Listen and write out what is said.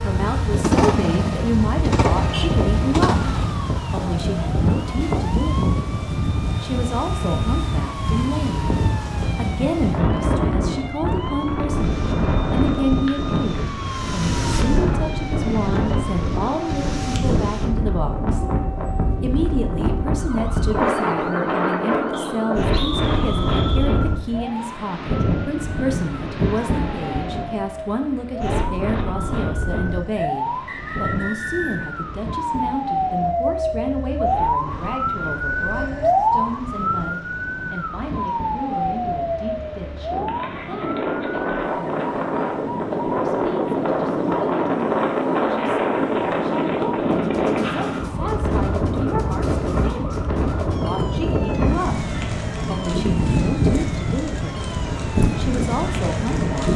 Her mouth was so big that you might have thought she could eat you up, only she had no teeth to do it with. She was also humpbacked and lame. Again in her distress, she called upon Personage, and again he appeared, and with a single touch of his wand sent all the little people back into the box. Immediately, Personette stood beside her, and they entered the cell as easily as if he carried the key in his pocket. Prince Personette, who was the page, cast one look at his fair Graciosa and obeyed. But no sooner had the Duchess mounted than the horse ran away with her and dragged her over briars, stones, and mud, and finally threw her into a deep ditch. She could eat her up, only she had no teeth to do it with. She was also humpbacked